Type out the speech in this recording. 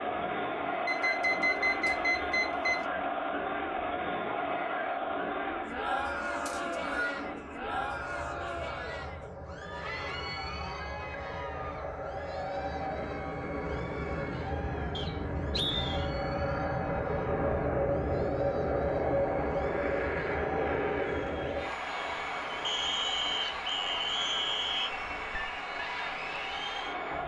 (no speech)